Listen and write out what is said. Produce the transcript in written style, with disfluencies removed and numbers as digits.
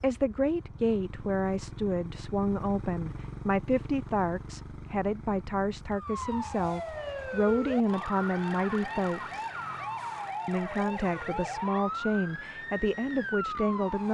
As the great gate where I stood swung open, my 50 Tharks, headed by Tars Tarkas himself, rode in upon the mighty folks, in contact with a small chain, at the end of which dangled a